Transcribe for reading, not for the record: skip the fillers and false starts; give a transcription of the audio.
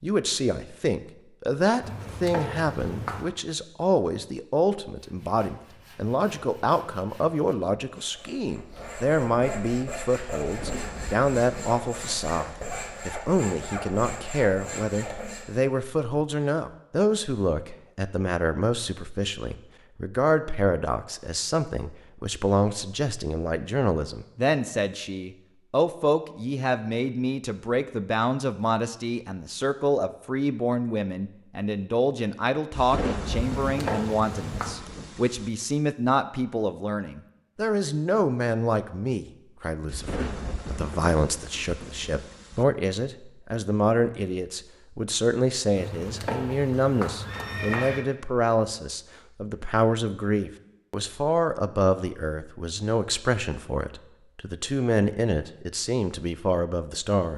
You would see, I think, that thing happen which is always the ultimate embodiment and logical outcome of your logical scheme. There might be footholds down that awful facade, if only he could not care whether they were footholds or no. Those who look at the matter most superficially regard paradox as something which belongs to jesting and light journalism. Then said she, O folk, ye have made me to break the bounds of modesty and the circle of free-born women, and indulge in idle talk of chambering and wantonness, which beseemeth not people of learning. There is no man like me, cried Lucifer, with a violence that shook the ship. Nor is it, as the modern idiots would certainly say it is, a mere numbness, a negative paralysis of the powers of grief. What was far above the earth was no expression for it. To the two men in it, it seemed to be far above the stars.